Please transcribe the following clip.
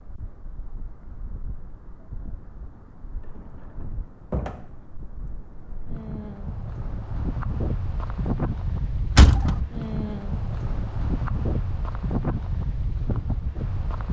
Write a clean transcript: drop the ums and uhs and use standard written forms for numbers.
mm,